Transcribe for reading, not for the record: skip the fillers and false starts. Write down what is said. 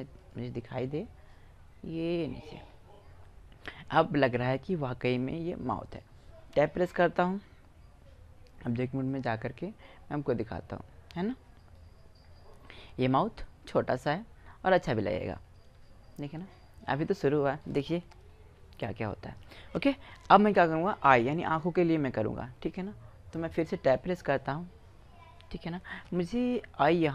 मुझे दिखाई दे, ये नीचे। अब लग रहा है कि वाकई में ये माउथ है। टैप प्रेस करता हूँ, ऑब्जेक्ट मोड में जा कर के मैं आपको दिखाता हूँ, है ना। ये माउथ छोटा सा है और अच्छा भी लगेगा, देखिए ना, अभी तो शुरू हुआ है, देखिए क्या क्या होता है। ओके, अब मैं क्या करूँगा, आई यानी आँखों के लिए मैं करूँगा, ठीक है ना। तो मैं फिर से टैप प्रेस करता हूँ, ठीक है ना। मुझे आई